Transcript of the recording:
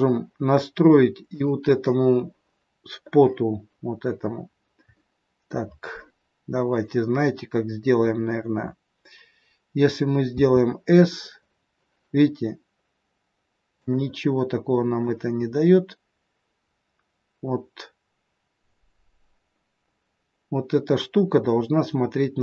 настроить и вот этому споту, вот этому. Так, давайте, знаете, как сделаем, наверное. Если мы сделаем S, видите, ничего такого нам это не дает. Вот эта штука должна смотреть